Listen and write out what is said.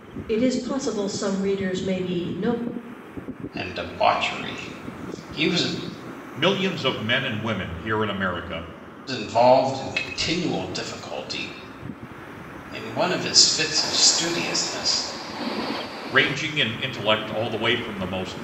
It is possible some readers may be noble. And debauchery. Millions of men and women here in America involved in continual difficulty. In one of his fits of studiousness, ranging in intellect all the way from the most